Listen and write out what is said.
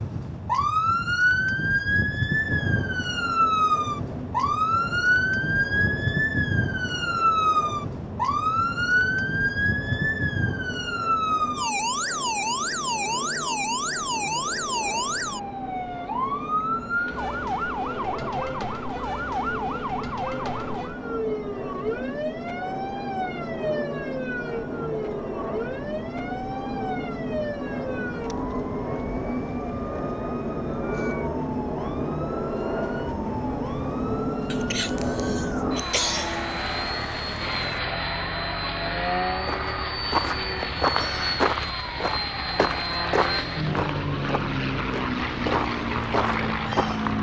(no speech)